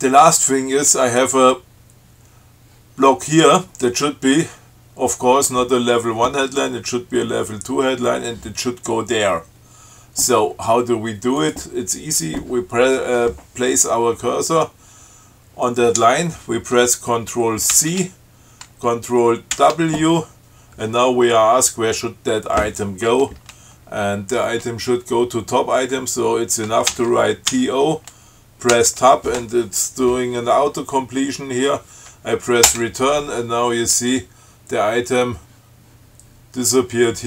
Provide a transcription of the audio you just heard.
The last thing is I have a block here that should be, of course, not a level 1 headline, it should be a level 2 headline, and it should go there. So how do we do it? It's easy. We place our cursor on that line, we press Ctrl C, Ctrl W, and now we are asked where should that item go, and the item should go to top item. So it's enough to write TO, press tab, and it's doing an auto completion here. I press return, and now you see the item disappeared here.